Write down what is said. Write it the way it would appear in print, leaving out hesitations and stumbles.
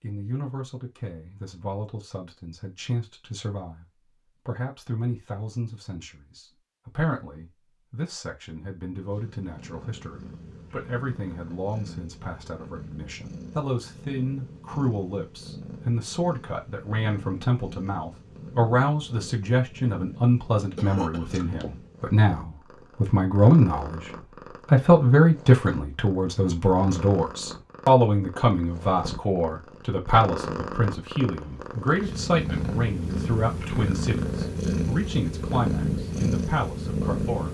In the universal decay, this volatile substance had chanced to survive, perhaps through many thousands of centuries. Apparently, this section had been devoted to natural history, but everything had long since passed out of recognition. Hello's thin, cruel lips, and the sword cut that ran from temple to mouth, aroused the suggestion of an unpleasant memory within him. But now, with my growing knowledge, I felt very differently towards those bronze doors. Following the coming of Vas Kor to the palace of the Prince of Helium, great excitement reigned throughout the Twin Cities, reaching its climax in the palace of Carthoris.